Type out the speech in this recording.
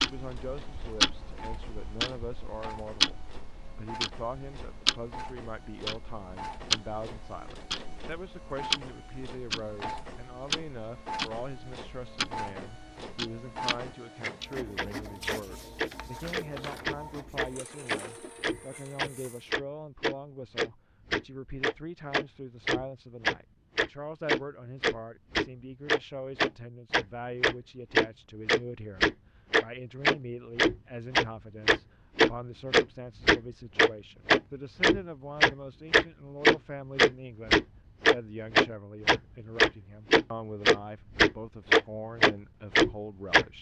It was on Joseph's lips to answer that none of us are immortal, but he bethought him that the pleasantry might be ill-timed, and bowed in silence. That was the question that repeatedly arose, and oddly enough, for all his mistrust of man, he was inclined to account true the ring of his words. The king had not time to reply yes or no. D'Artagnan gave a shrill and prolonged whistle, which he repeated 3 times through the silence of the night. Charles Edward, on his part, seemed eager to show his attendants the value which he attached to his new adherent, by entering immediately, as in confidence, upon the circumstances of his situation. The descendant of one of the most ancient and loyal families in England, said the young Chevalier, interrupting him, on with an eye both of scorn and of cold relish.